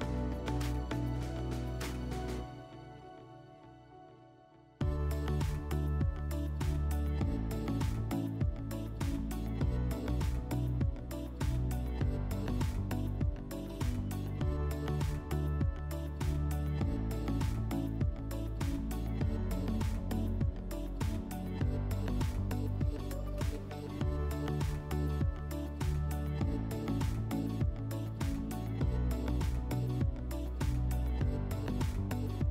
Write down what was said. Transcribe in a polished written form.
(no speech)